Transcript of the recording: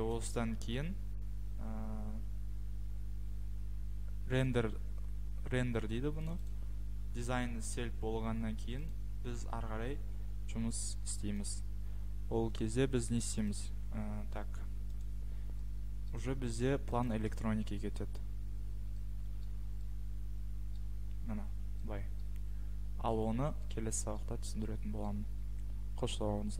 осыдан кейін рендер дейді бұны. Дизайн селп болғаннан кейін біз арғарай жұмыс істейміз. Ол кезде біз не істейміз? Так, уже бізде план электроники кетеді. Мына, бай. Ал оны келесі сабақта түсіндіретін боламын. Қош сау болыңыздар.